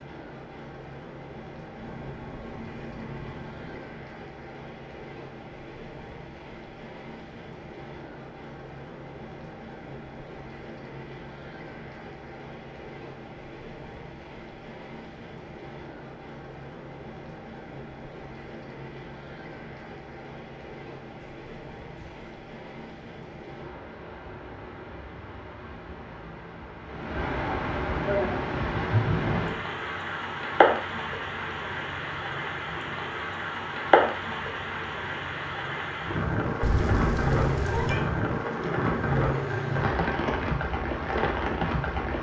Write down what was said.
(no speech)